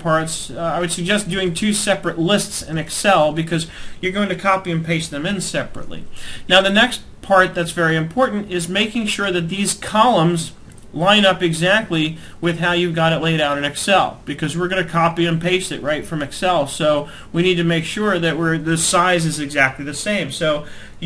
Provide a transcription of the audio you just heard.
parts, I would suggest doing 2 separate lists in Excel because you're going to copy and paste them in separately. Now the next part that's very important is making sure that these columns line up exactly with how you've got it laid out in Excel, because we're going to copy and paste it right from Excel, so we need to make sure that the size is exactly the same. So